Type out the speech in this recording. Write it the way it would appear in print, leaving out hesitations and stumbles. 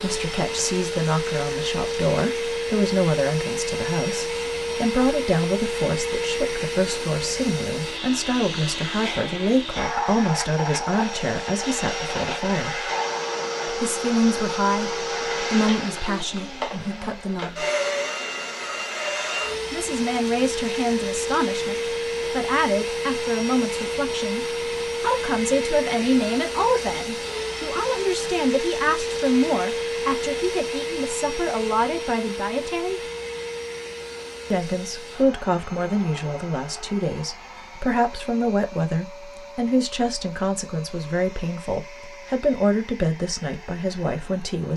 Mr. Ketch seized the knocker on the shop door — there was no other entrance to the house — and brought it down with a force that shook the first-floor sitting-room and startled Mr. Harper, the lay clerk, almost out of his armchair as he sat before the fire. His feelings were high, the moment was passionate, and he cut the knot. Mrs. Mann raised her hands in astonishment, but added, after a moment's reflection, "How comes he to have any name at all, then? Do I understand that he asked for more after he had eaten the supper allotted by the dietary?" Jenkins, who had coughed more than usual the last 2 days, perhaps from the wet weather, and whose chest in consequence was very painful, had been ordered to bed this night by his wife when tea was